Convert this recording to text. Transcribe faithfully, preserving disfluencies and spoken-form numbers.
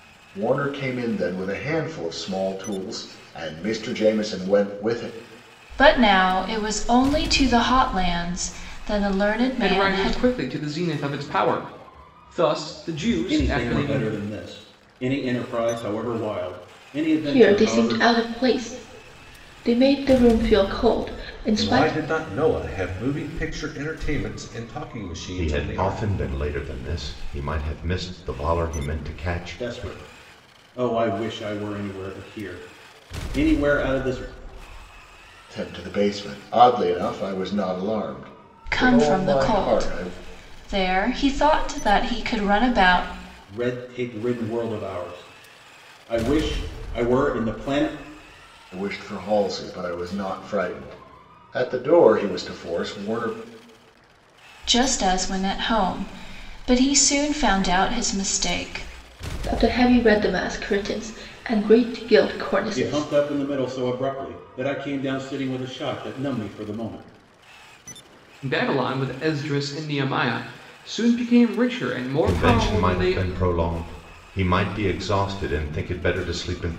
Warner came in then with a handful of small tools, and Mister Jamison went with him. But now it was only to the hot lands that the learned man had rises quickly to the zenith of its power. Thus, the Jews, anything after they better than this. Any enterprise, however wild, any adventure. Here they seemed out of place. They made the room feel cold. In spite Why did not Noah have moving picture entertainments and talking machines? He had often been later than this. He might have missed the valor he meant to catch. Desperate. Oh, I wish I were anywhere but here. Anywhere out of this. Head to the basement. Oddly enough, I was not alarmed. Come from the cold. Heart, there, he thought that he could run about. Red tape-ridden world of ours. I wish I were in the planet. I wished for Halsey, but I was not frightened. At the door he was to force, Warner. Just as when at home, but he soon found out his mistake. After having read the mass curtains and great gilt cornices. He humped up in the middle so abruptly that I came down sitting with a shock that numbed me for the moment. Babylon, with Esdras and Nehemiah, soon became richer and more powerful. The invention might have been prolonged. He might be exhausted and think it better to sleep in